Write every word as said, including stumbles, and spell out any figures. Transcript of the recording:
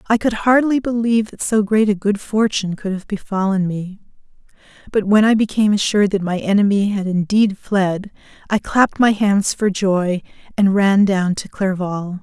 I could hardly believe that so great a good fortune could have befallen me. But when I became assured that my enemy had indeed fled, I clapped my hands for joy and ran down to Clerval.